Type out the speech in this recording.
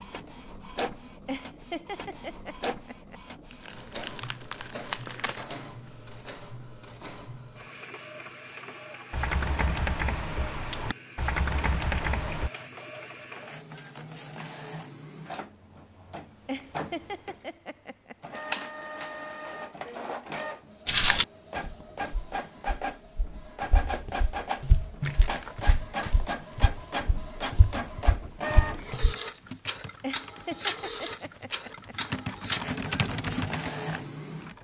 (no speech)